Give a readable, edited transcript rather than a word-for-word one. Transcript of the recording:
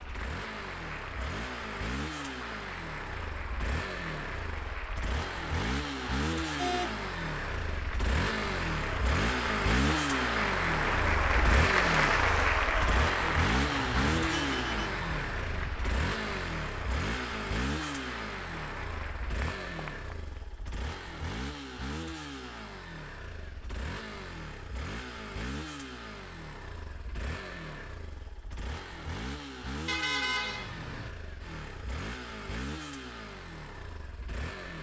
(no speech)